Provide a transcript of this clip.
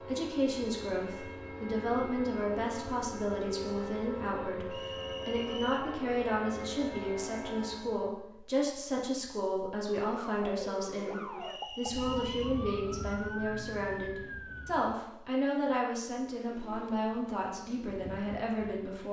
Education is growth, the development of our best possibilities from within outward, and it cannot be carried on as it should be except in a school, just such a school as we all find ourselves in, this world of human beings by whom we are surrounded. Self, I know that I was sent in upon my own thoughts deeper than I had ever been before.